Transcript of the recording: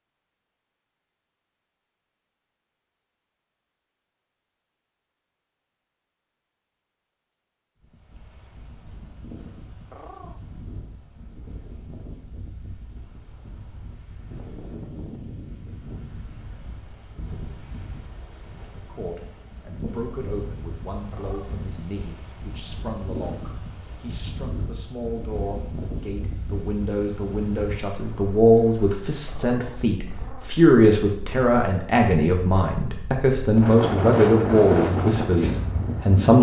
and broke it open with one blow from his knee, which sprung the lock. He struck the small door, the gate, the windows, the window shutters, the walls with fists and feet, furious with terror and agony of mind. Blackest and most rugged of walls was Philly's, and some